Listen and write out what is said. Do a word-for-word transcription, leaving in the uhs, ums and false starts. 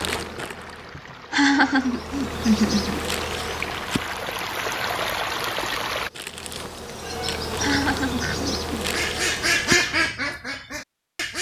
(no speech)